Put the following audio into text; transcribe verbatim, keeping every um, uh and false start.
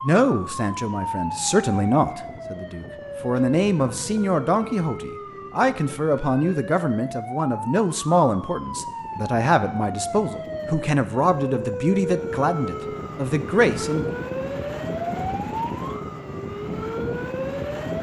"No, Sancho, my friend, certainly not," said the Duke. "For in the name of Señor Don Quixote, I confer upon you the government of one of no small importance that I have at my disposal. Who can have robbed it of the beauty that gladdened it, of the grace and